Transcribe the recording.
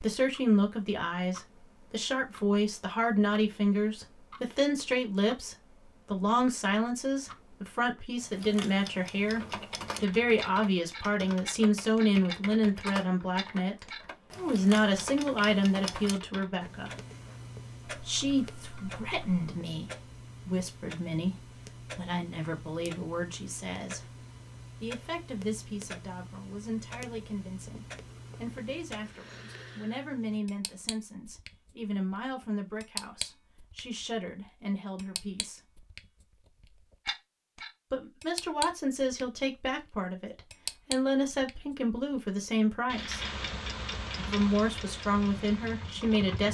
The searching look of the eyes, the sharp voice, the hard knotty fingers, the thin straight lips, the long silences, the front piece that didn't match her hair, the very obvious parting that seemed sewn in with linen thread on black net. There was not a single item that appealed to Rebecca. "She threatened me," whispered Minnie, "but I never believe a word she says." The effect of this piece of doggerel was entirely convincing, and for days afterwards, whenever Minnie meant The Simpsons, even a mile from the brick house, she shuddered and held her peace. "But Mr. Watson says he'll take back part of it and let us have pink and blue for the same price." Remorse was strong within her. She made a desperate